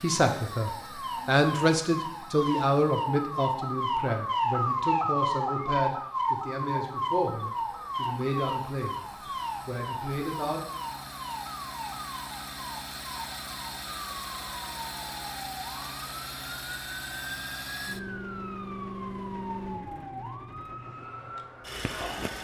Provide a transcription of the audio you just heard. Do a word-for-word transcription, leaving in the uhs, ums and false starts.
He sat with her, and rested till the hour of mid-afternoon prayer, when he took horse and repaired with the emirs before him to the Maidan plain, where he played about